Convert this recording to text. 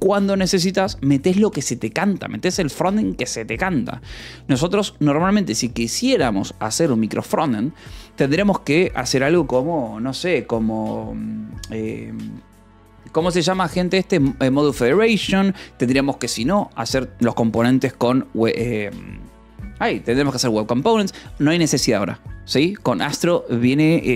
cuando necesitas, metés lo que se te canta, metés el frontend que se te canta. Nosotros normalmente, si quisiéramos hacer un micro frontend, tendríamos que hacer algo como, no sé, como... ¿cómo se llama, gente? Module Federation. Tendríamos que, si no, hacer los componentes con... tendremos que hacer Web Components. No hay necesidad ahora, ¿sí? Con Astro viene